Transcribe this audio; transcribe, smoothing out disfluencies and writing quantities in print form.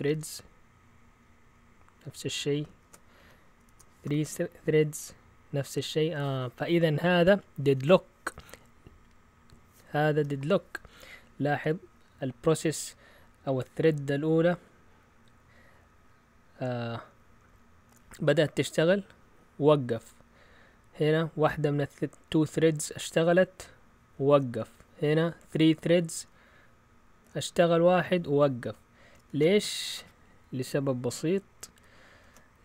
threads نفس الشيء 3 threads نفس الشيء. فإذا هذا deadlock، هذا deadlock. لاحظ البروسيس أو الثريد الأولى بدأت تشتغل، وقف. هنا واحدة من 2 threads اشتغلت ووقف. هنا 3 threads اشتغل واحد ووقف. ليش؟ لسبب بسيط،